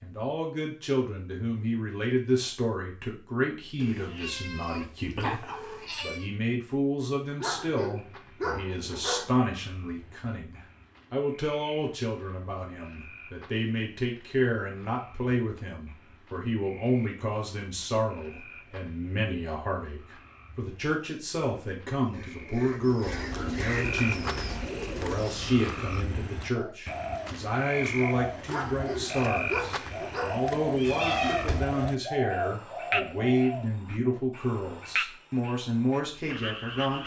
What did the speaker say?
And all good children to whom he related this story took great heed of this naughty Cupid, but he made fools of them still, for he is astonishingly cunning. I will tell all children about him, that they may take care and not play with him, for he will only cause them sorrow and many a heartache. For the church itself had come to the poor girl in her narrow chamber, or else she had come into the church. His eyes were like two bright stars, and although the water trickled down his hair, it waved in beautiful curls. Morse and Morse K-Jack are gone.